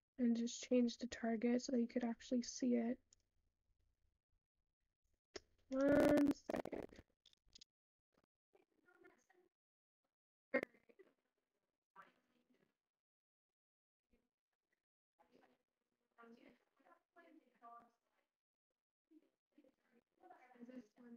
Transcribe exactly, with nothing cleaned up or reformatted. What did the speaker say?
and just change the target so that you could actually see it. One second.